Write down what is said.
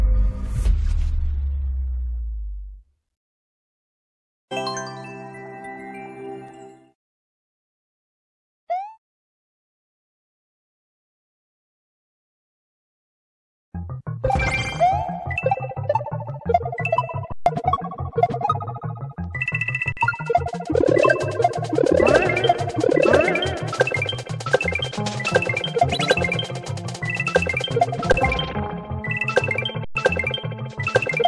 (no speech)